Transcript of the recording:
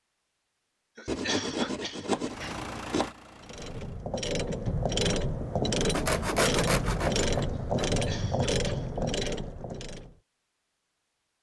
(no speech)